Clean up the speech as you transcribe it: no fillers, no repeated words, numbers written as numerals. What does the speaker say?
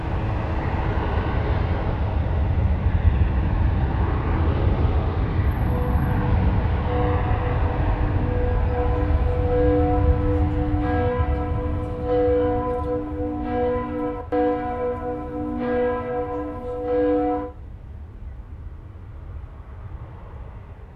(no speech)